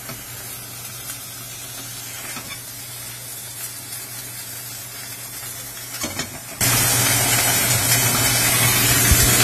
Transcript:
(no speech)